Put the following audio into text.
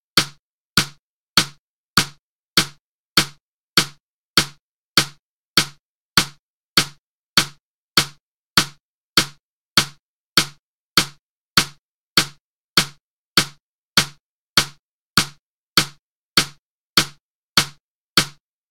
(no speech)